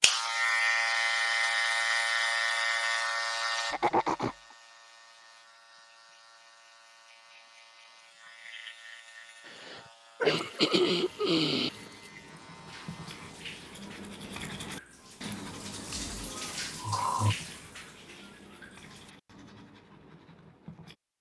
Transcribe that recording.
(no speech)